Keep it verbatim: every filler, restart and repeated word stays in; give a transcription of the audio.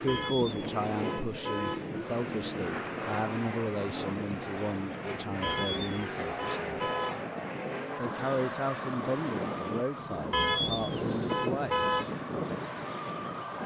to a cause which I am pushing selfishly. I have another relation into one which I am serving unselfishly. They carry it out in bundles to the roadside and cart the hundreds away.